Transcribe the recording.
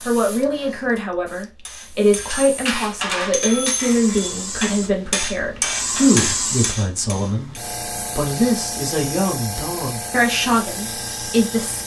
For what really occurred, however, it is quite impossible that any human being could have been prepared. True, replied Solomon, but this is a young dog. Vereshchagin is the